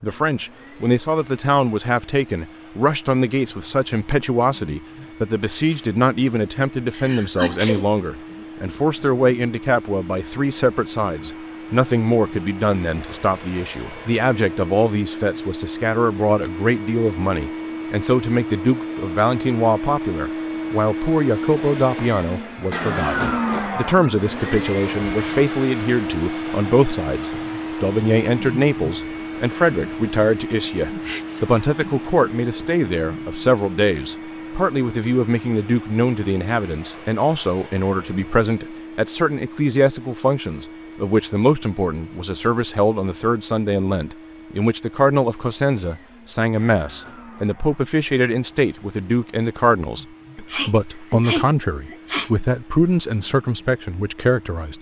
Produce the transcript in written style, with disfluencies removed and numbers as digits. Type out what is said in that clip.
The French, when they saw that the town was half taken, rushed on the gates with such impetuosity that the besieged did not even attempt to defend themselves any longer, and forced their way into Capua by 3 separate sides. Nothing more could be done then to stop the issue. The object of all these fetes was to scatter abroad a great deal of money, and so to make the Duke of Valentinois popular, while poor Jacopo d'Appiano was forgotten. The terms of this capitulation were faithfully adhered to on both sides. D'Aubigné entered Naples, and Frederick retired to Ischia. The pontifical court made a stay there of several days, partly with the view of making the Duke known to the inhabitants, and also in order to be present at certain ecclesiastical functions, of which the most important was a service held on the 3rd Sunday in Lent, in which the Cardinal of Cosenza sang a Mass, and the Pope officiated in state with the Duke and the Cardinals. But, on the contrary, with that prudence and circumspection which characterized